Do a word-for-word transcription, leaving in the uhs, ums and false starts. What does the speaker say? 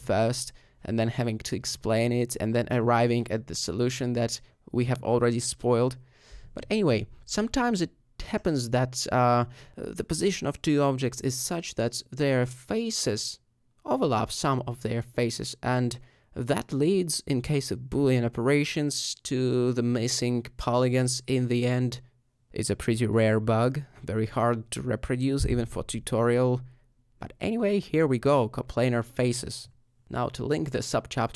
first and then having to explain it and then arriving at the solution that we have already spoiled. But anyway, sometimes it happens that uh, the position of two objects is such that their faces overlap some of their faces, and that leads, in case of Boolean operations, to the missing polygons in the end. It's a pretty rare bug, very hard to reproduce even for tutorial. But anyway, here we go, coplanar faces. Now to link the subchapter